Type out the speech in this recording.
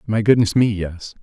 My goodness me, yes.